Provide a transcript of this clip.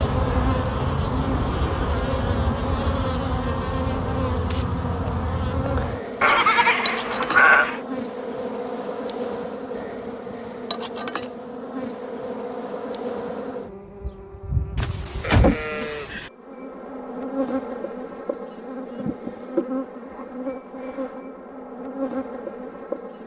(no speech)